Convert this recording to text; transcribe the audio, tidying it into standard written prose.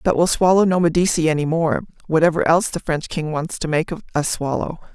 but we'll swallow no Medici anymore, whatever else the French king wants to make us swallow.